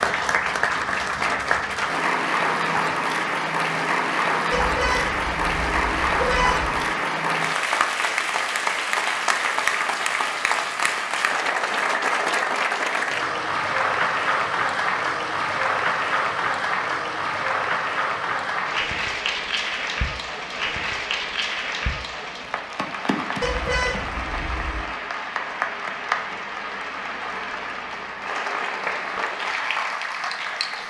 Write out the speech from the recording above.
(no speech)